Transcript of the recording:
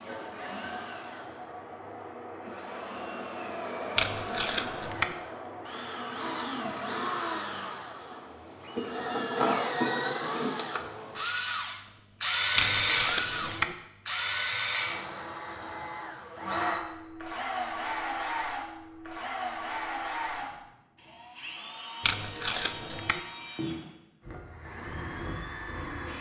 (no speech)